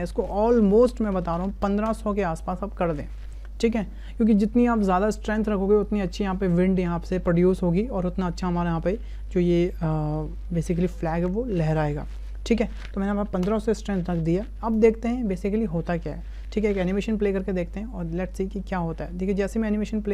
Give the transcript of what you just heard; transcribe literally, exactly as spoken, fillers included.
इसको ऑलमोस्ट मैं बता रहा हूँ पंद्रह सौ के आसपास आप कर दें, ठीक है, क्योंकि जितनी आप ज़्यादा स्ट्रेंथ रखोगे उतनी अच्छी यहाँ पे विंड यहाँ से प्रोड्यूस होगी और उतना अच्छा हमारे यहाँ पे जो ये बेसिकली फ्लैग है वो लहराएगा, ठीक है। तो मैंने हमारा पंद्रह सौ स्ट्रेंथ रख दिया। अब देखते हैं बेसिकली होता क्या है, ठीक है, एक एनिमेशन प्ले करके देखते हैं और लेट्स सी कि क्या होता है। देखिए जैसे मैं एनिमेशन प्ले